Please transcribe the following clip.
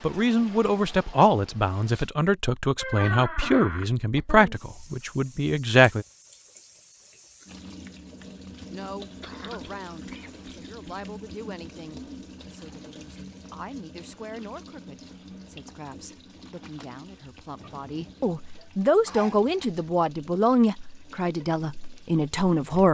But reason would overstep all its bounds if it undertook to explain how pure reason can be practical, which would be exactly... No, we're around, so you're liable to do anything. So I'm neither square nor crooked, said Scraps, looking down at her plump body. Oh, those don't go into the Bois de Boulogne, cried Adela, in a tone of horror.